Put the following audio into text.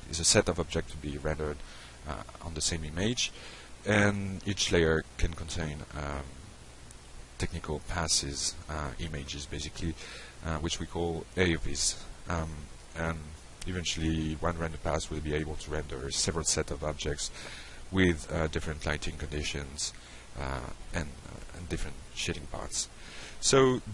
is a set of objects to be rendered on the same image, and each layer can contain technical passes, images basically, which we call AOVs. And eventually one render pass will be able to render several sets of objects with different lighting conditions and different shading paths. So